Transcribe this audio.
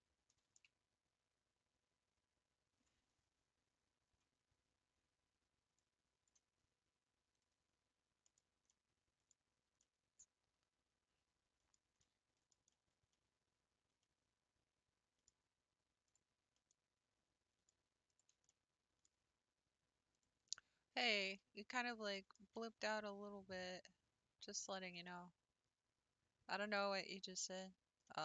Hey, you kind of like blipped out a little bit. Just letting you know. I don't know what you just said.